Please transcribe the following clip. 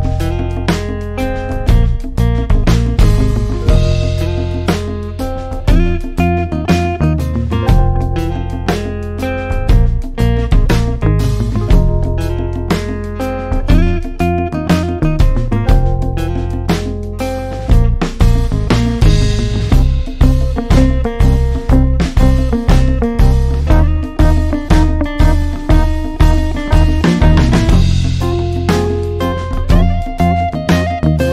(no speech)